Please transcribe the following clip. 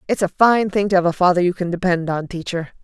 It's a fine thing to have a father you can depend on, teacher.